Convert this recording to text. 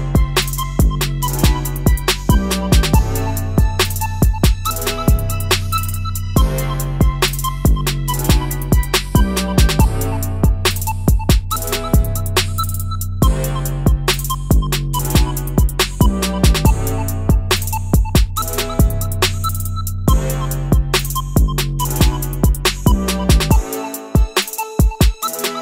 (no speech)